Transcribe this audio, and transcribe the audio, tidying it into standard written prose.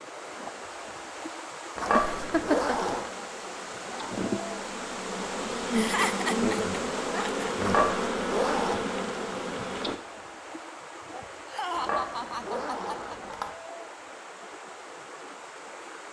(no speech)